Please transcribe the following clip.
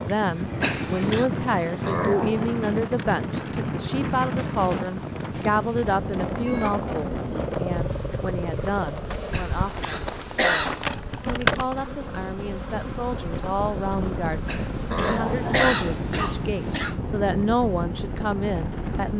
Then, when he was tired, he'd go leaning under the bench, took the sheep out of the cauldron, gobbled it up in a few mouthfuls, and, when he had done, went off again to the forest. Soon he called up his army and set soldiers all round the garden, 100 soldiers to each gate, so that no one should come in at night.